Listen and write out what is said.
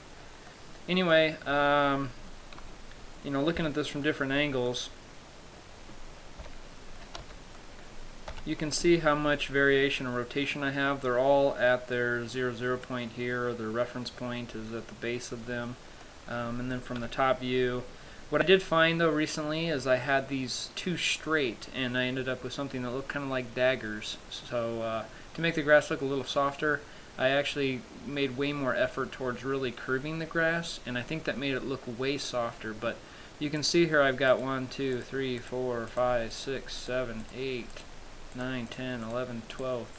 Anyway, you know, looking at this from different angles, you can see how much variation or rotation I have. They're all at their 0, point here, or their reference point is at the base of them. And then from the top view, what I did find though recently is I had these too straight, and I ended up with something that looked kind of like daggers. So to make the grass look a little softer, I actually made way more effort towards really curving the grass, and I think that made it look way softer. But you can see here I've got 1, 2, 3, 4, 5, 6, 7, 8, 9, 10, 11, 12,